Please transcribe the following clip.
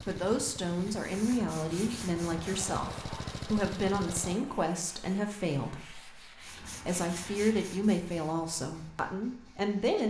For those stones are in reality men like yourself, who have been on the same quest and have failed, as I fear that you may fail also. And then